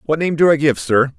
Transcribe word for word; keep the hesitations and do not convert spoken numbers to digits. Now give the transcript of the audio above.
What name do I give, sir?